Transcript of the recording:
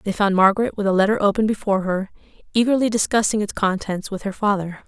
They found Margaret with a letter open before her, eagerly discussing its contents with her father.